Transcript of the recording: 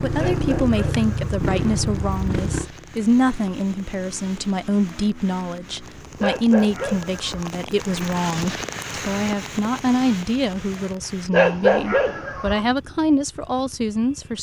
What other people may think of the rightness or wrongness is nothing in comparison to my own deep knowledge, my innate conviction that it was wrong. For I have not an idea who little Susan may be, but I have a kindness for all Susans, for